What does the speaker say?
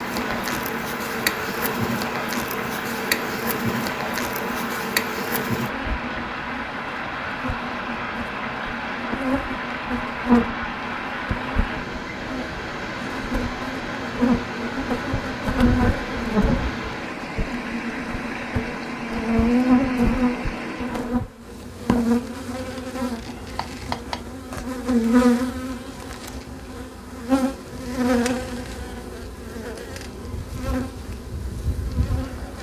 (no speech)